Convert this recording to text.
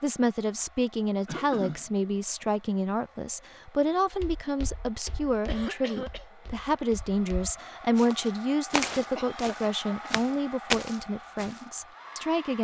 This method of speaking in italics may be striking and artless, but it often becomes obscure and trivial. The habit is dangerous, and one should use this difficult digression only before intimate friends. Strike again.